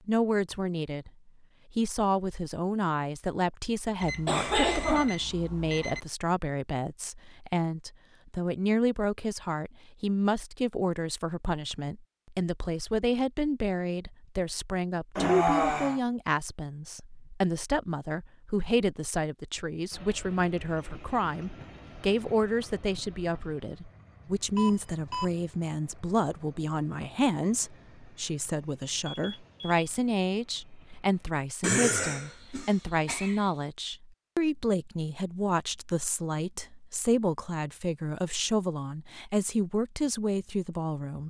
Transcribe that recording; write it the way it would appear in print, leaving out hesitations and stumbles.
No words were needed. He saw with his own eyes that Laptisa had not kept the promise she had made at the strawberry beds, and, though it nearly broke his heart, he must give orders for her punishment. In the place where they had been buried, there sprang up 2 beautiful young aspens, and the stepmother, who hated the sight of the trees, which reminded her of her crime, gave orders that they should be uprooted. "Which means that a brave man's blood will be on my hands," she said with a shudder. "Thrice in age, and thrice in wisdom, and thrice in knowledge." Harry Blakeney had watched the slight, sable-clad figure of Chauvelin as he worked his way through the ballroom.